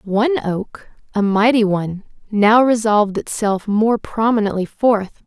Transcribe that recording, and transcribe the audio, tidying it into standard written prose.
One oak, a mighty one, now resolved itself more prominently forth,